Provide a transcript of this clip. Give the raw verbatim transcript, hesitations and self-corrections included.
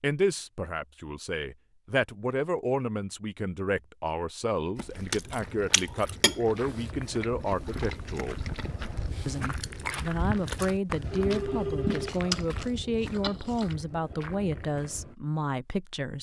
In this, perhaps you will say, that whatever ornaments we can direct ourselves and get accurately cut to order we consider architectural. Then I'm afraid the dear public is going to appreciate your poems about the way it does my pictures.